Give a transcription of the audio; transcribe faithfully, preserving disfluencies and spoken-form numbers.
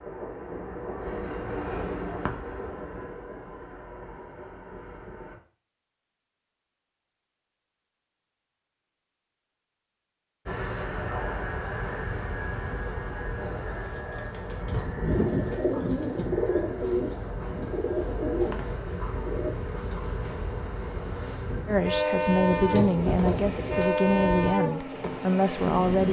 Marriage has made a beginning, and I guess it's the beginning of the end, unless we're already